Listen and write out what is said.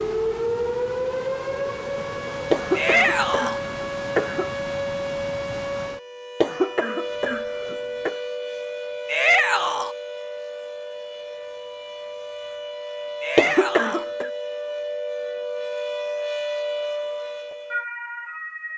(no speech)